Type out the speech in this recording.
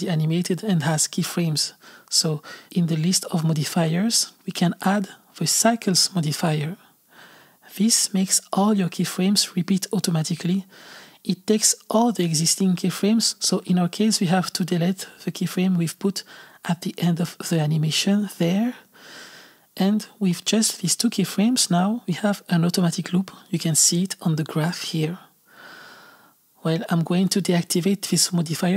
animated and has keyframes. So in the list of modifiers, we can add the cycles modifier. This makes all your keyframes repeat automatically. It takes all the existing keyframes, so in our case we have to delete the keyframe we've put at the end of the animation there. And with just these 2 keyframes now we have an automatic loop. You can see it on the graph here. Well, I'm going to deactivate this modifier